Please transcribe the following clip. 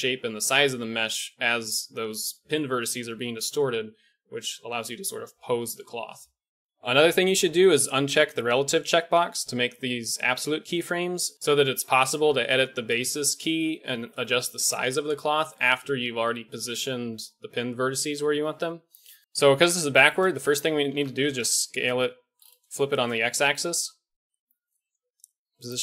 shape and the size of the mesh as those pinned vertices are being distorted, which allows you to sort of pose the cloth. Another thing you should do is uncheck the relative checkbox to make these absolute keyframes so that it's possible to edit the basis key and adjust the size of the cloth after you've already positioned the pinned vertices where you want them. So because this is backward, the first thing we need to do is just scale it, flip it on the x-axis.